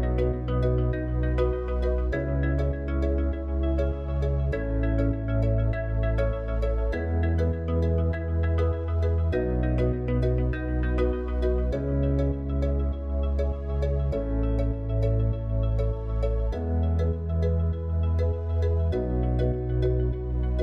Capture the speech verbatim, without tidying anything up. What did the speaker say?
(no speech)